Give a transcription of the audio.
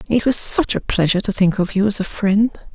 It was such a pleasure to think of you as a friend.